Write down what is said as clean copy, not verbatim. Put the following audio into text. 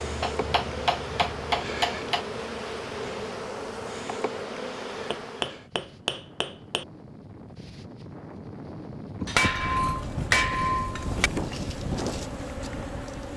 (no speech)